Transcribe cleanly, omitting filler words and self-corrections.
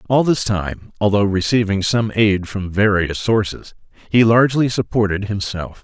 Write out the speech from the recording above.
All this time, although receiving some aid from various sources, he largely supported himself.